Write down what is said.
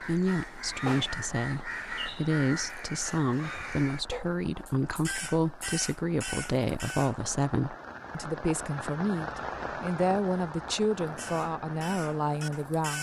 And yet, strange to say, it is, to some, the most hurried, uncomfortable, disagreeable day of all the 7. To the Piscaine for meat, and there one of the children saw an arrow lying on the ground.